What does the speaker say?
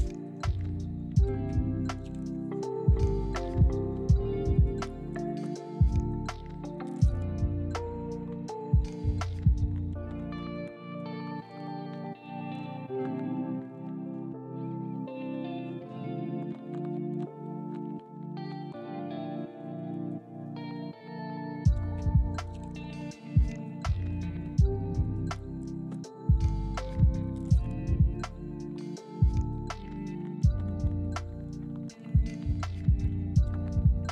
(no speech)